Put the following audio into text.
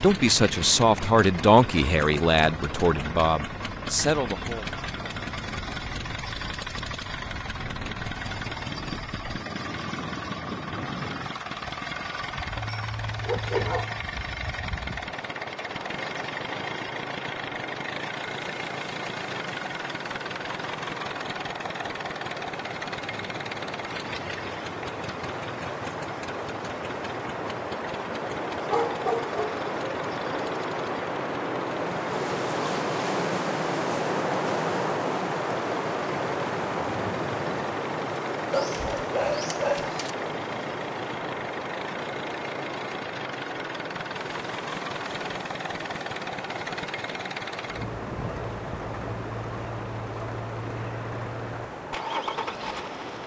"Don't be such a soft-hearted donkey, Harry lad," retorted Bob. "Settle the whole..."